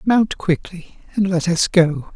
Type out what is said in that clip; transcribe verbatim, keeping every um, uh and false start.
Mount quickly, and let us go.